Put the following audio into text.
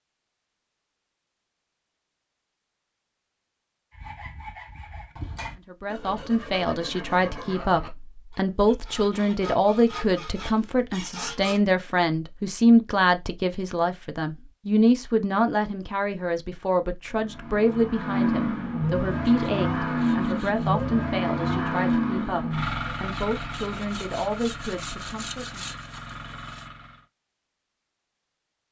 And her breath often failed as she tried to keep up, and both children did all they could to comfort and sustain their friend, who seemed glad to give his life for them. Eunice would not let him carry her as before, but trudged bravely behind him, though her feet ached and her breath often failed as she tried to keep up, and both children did all they could to comfort and